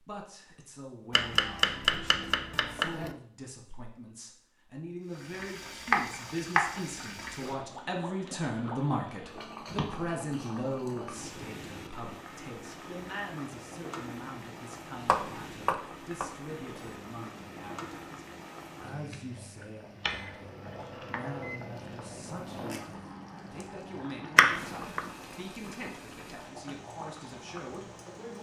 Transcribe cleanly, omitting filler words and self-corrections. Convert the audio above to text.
But it's a well-known operation, full of disappointments, and needing the very keenest business instinct to watch every turn of the market. The present low state of public taste demands a certain amount of this kind of matter distributed among the advertising. As you say, now after such a take back your men and your time. Be content with the captaincy of Foresters of Sherwood.